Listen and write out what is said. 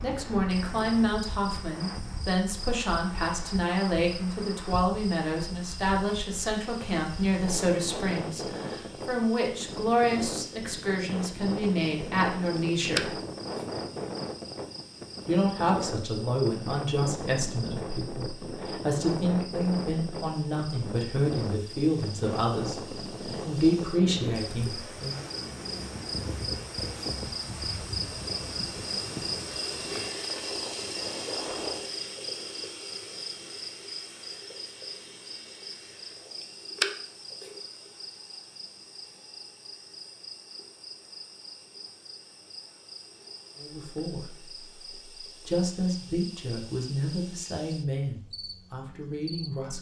Next morning, climb Mount Hoffman, thence push on past Tenaya Lake into the Tuolumne Meadows and establish a central camp near the Soda Springs, from which glorious excursions can be made at your leisure. You don't have such a low and unjust estimate of people as to think they are bent on nothing but hurting the feelings of others and depreciating them. Before. Just as Big Joe was never the same man after reading Russ